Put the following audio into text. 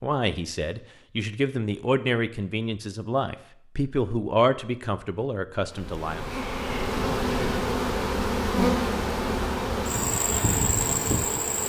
"Why," he said, "you should give them the ordinary conveniences of life. People who are to be comfortable are accustomed to lie on."